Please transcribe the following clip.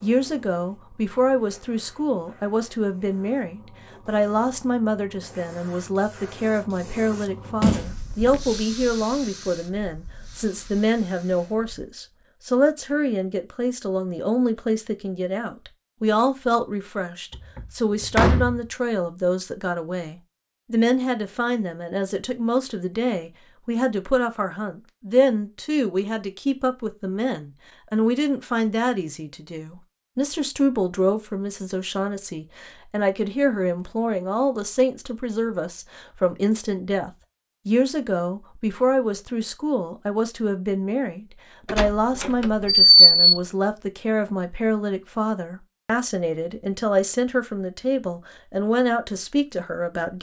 Years ago, before I was through school, I was to have been married, but I lost my mother just then and was left the care of my paralytic father. The elf will be here long before the men, since the men have no horses. So let's hurry and get placed along the only place they can get out." We all felt refreshed, so we started on the trail of those that got away. The men had to find them, and as it took most of the day, we had to put off our hunt. Then, too, we had to keep up with the men, and we didn't find that easy to do. Mr. Struble drove for Mrs. O'Shaughnessy, and I could hear her imploring all the saints to preserve us from instant death. Years ago, before I was through school, I was to have been married, but I lost my mother just then and was left the care of my paralytic father. Fascinated until I sent her from the table and went out to speak to her about